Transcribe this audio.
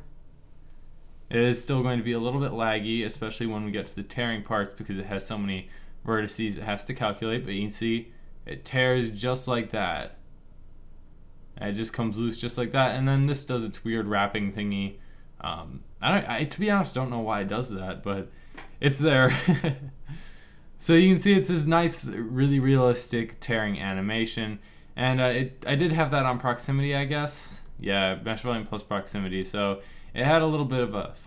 It is still going to be a little bit laggy, especially when we get to the tearing parts, because it has so many vertices it has to calculate, but you can see it tears just like that. And it just comes loose just like that, and then this does its weird wrapping thingy. I to be honest, don't know why it does that, but it's there. So you can see it's this nice, really realistic tearing animation, and I did have that on proximity, I guess. Yeah, mesh volume plus proximity, so it had a little bit of a